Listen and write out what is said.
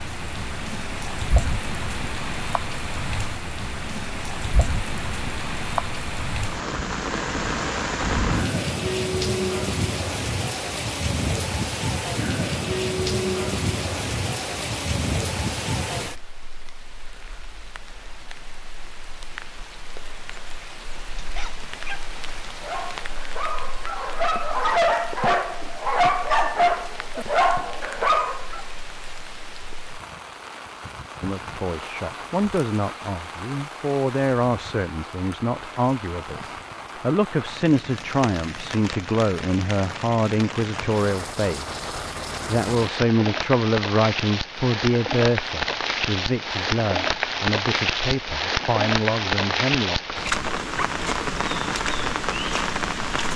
Toy shop. One does not argue, for there are certain things not arguable. A look of sinister triumph seemed to glow in her hard inquisitorial face. That will save me the trouble of writing "For dear Bertha" with Victor's love on a bit of paper, pine logs and hemlock.